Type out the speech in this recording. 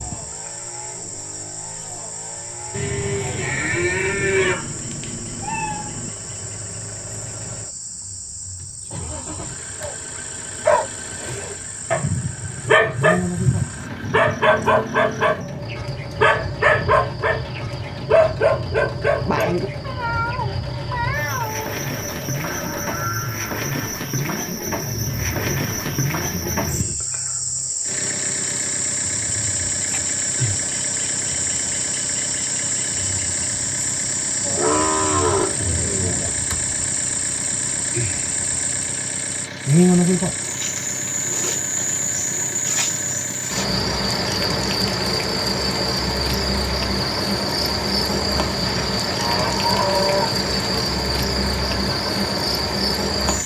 Ano dito?